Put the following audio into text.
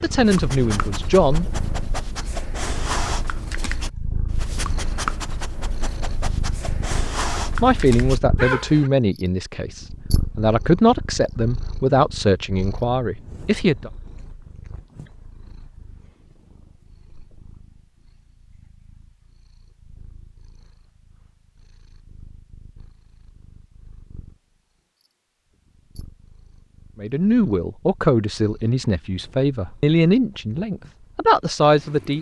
the tenant of New England John, my feeling was that there were too many in this case, and that I could not accept them without searching inquiry. If he had done. Made a new will or codicil in his nephew's favour, nearly an inch in length, about the size of the deep